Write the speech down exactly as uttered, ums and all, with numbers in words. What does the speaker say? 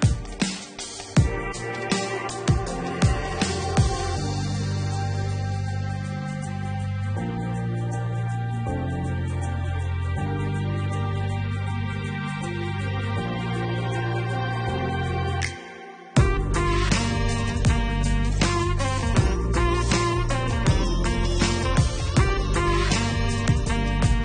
(no speech)